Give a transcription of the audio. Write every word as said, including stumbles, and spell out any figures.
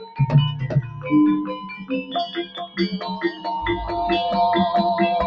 (no speech)